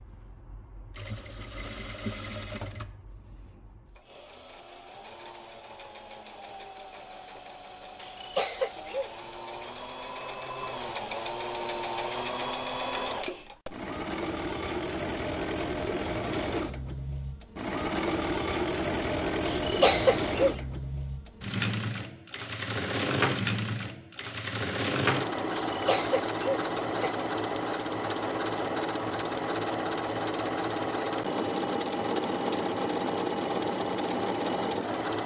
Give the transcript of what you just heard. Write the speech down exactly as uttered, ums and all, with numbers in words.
(no speech)